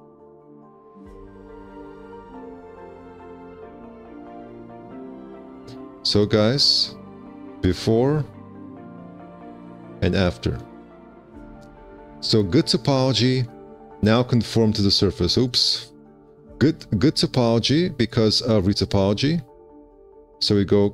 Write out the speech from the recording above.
So guys, before and after. So good topology now conform to the surface. Oops. Good topology because of retopology. So we go